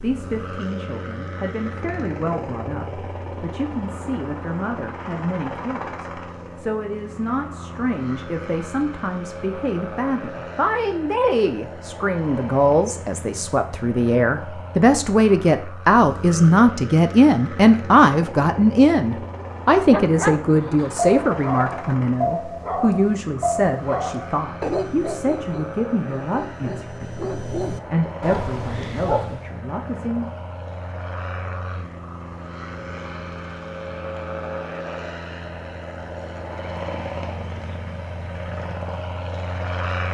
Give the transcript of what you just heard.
These 15 children had been fairly well brought up, but you can see that their mother had many cares. So it is not strange if they sometimes behaved badly. "Fine day!" screamed the gulls as they swept through the air. "The best way to get out is not to get in, and I've gotten in." "I think it is a good deal safer," remarked a minnow, who usually said what she thought. "You said you would give me your luck," answered the minnow, "and everybody knows what your luck is in."